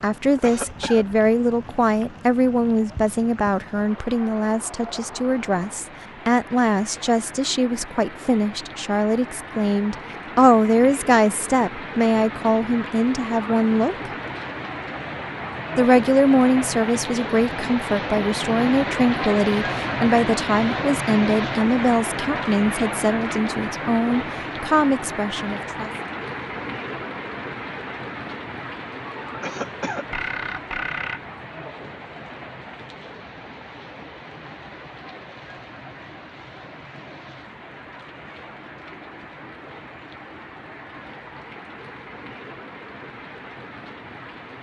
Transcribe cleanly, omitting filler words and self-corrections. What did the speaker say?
After this, she had very little quiet. Everyone was buzzing about her and putting the last touches to her dress. At last, just as she was quite finished, Charlotte exclaimed, "Oh, there is Guy's step. May I call him in to have one look?" The regular morning service was a great comfort by restoring her tranquility, and by the time it was ended, Amabel's countenance had settled into its own calm expression of trust.